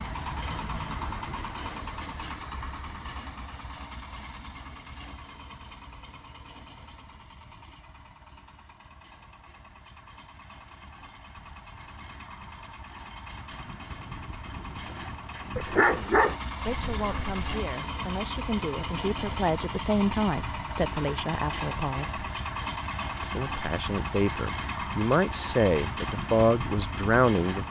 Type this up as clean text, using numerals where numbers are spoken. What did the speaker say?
Rachel won't come here unless she can do it and keep her pledge at the same time, said Felicia after a pause. In a passionate vapor, you might say that the fog was drowning the